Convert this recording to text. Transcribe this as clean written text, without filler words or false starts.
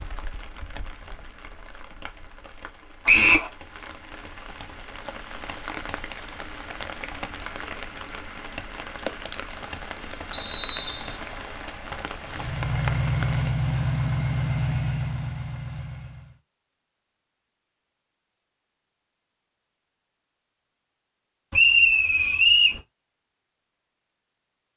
(no speech)